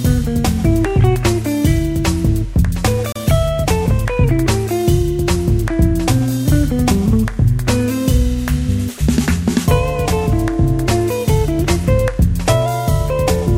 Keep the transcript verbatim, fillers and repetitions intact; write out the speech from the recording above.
(no speech)